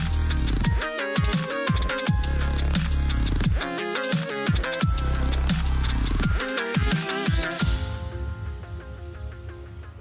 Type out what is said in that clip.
(no speech)